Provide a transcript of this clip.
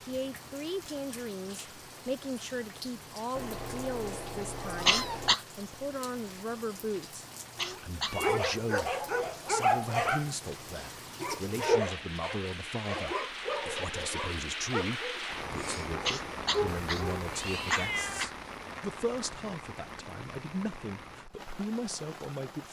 He ate 3 tangerines, making sure to keep all the peels this time, and put on rubber boots. And by Jove, several raccoons spoke there, relations of the mother or the father, if what I suppose is true, Sir Richard, remembering 1 or 2 of the guests. The first half of that time I did nothing but pull myself on my good